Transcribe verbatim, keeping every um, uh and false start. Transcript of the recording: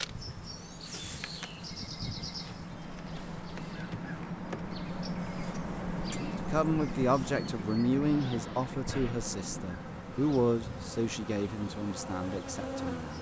come with the object of renewing his offer to her sister, who would, so she gave him to understand, accept him now.